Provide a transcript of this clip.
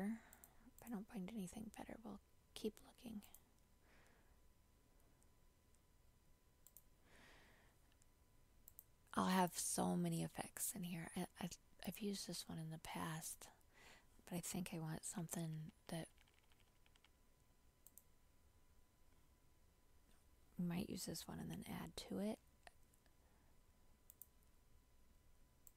If I don't find anything better, we'll keep looking. I'll have so many effects in here. I've used this one in the past, but I think I want something that we might use this one and then add to it.